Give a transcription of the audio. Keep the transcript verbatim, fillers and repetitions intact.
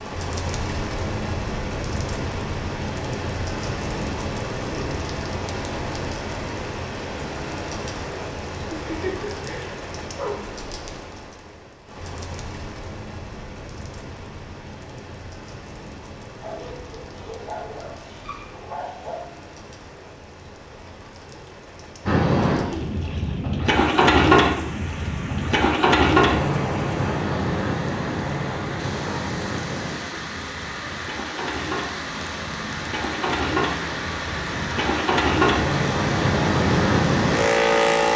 (no speech)